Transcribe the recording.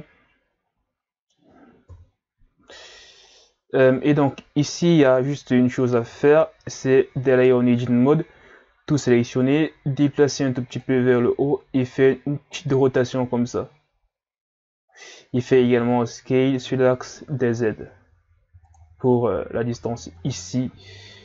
Et donc ici il y a juste une chose à faire, c'est d'aller en Engine Mode, tout sélectionner, déplacer un tout petit peu vers le haut et faire une petite rotation comme ça. Il fait également Scale sur l'axe des Z pour la distance ici.